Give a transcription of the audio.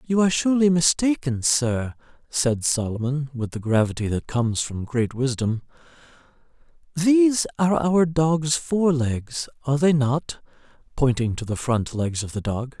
"You are surely mistaken, sir," said Solomon, with the gravity that comes from great wisdom. "These are our dog's forelegs, are they not?" pointing to the front legs of the dog.